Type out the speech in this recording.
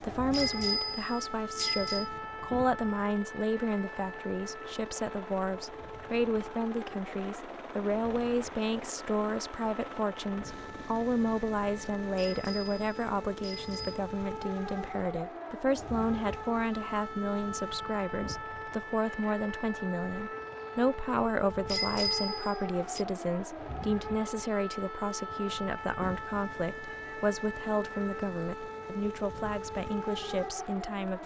The farmer's wheat, the housewife's sugar, coal at the mines, labor in the factories, ships at the wharves, trade with friendly countries, the railways, banks, stores, private fortunes, all were mobilized and laid under whatever obligations the government deemed imperative. The first loan had 4.5 million subscribers, the fourth more than 20 million. No power over the lives and property of citizens, deemed necessary to the prosecution of the armed conflict, was withheld from the government. Neutral flags by English ships in time of